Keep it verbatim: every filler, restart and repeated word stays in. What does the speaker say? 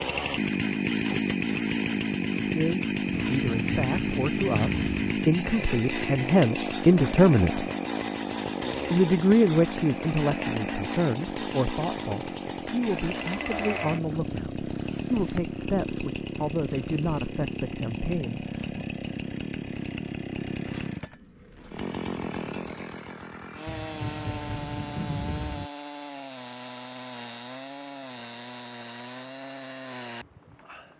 Is either in fact or to us incomplete and hence indeterminate. In the degree in which he is intellectually concerned or thoughtful, he will be actively on the lookout. He will take steps which, although they do not affect the campaign,